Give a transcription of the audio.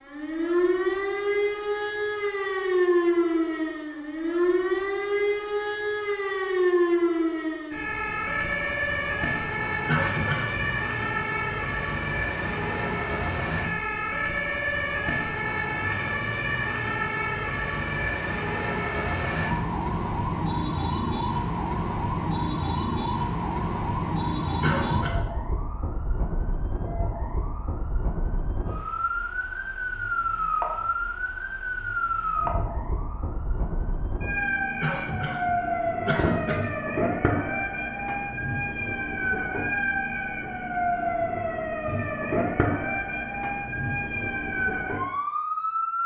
(no speech)